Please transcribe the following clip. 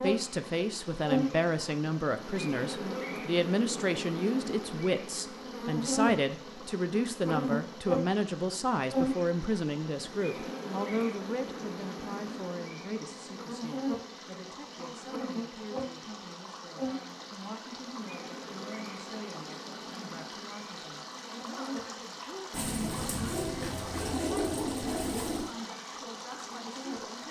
Face to face with an embarrassing number of prisoners, the administration used its wits and decided to reduce the number to a manageable size before imprisoning this group. Although the writ had been applied for in the greatest secrecy, the detective suddenly appeared to accompany Mr. from Washington to New York to learn the sailing and back to Washington. Well, that's my